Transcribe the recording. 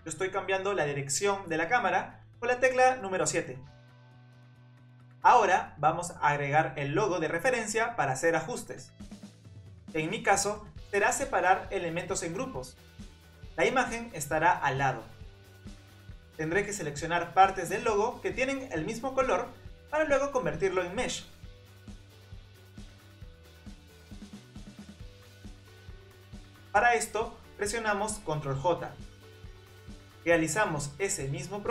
yo estoy cambiando la dirección de la cámara con la tecla número 7. Ahora vamos a agregar el logo de referencia para hacer ajustes. En mi caso, será separar elementos en grupos. La imagen estará al lado. Tendré que seleccionar partes del logo que tienen el mismo color para luego convertirlo en mesh. Para esto, presionamos Ctrl J. Realizamos ese mismo proceso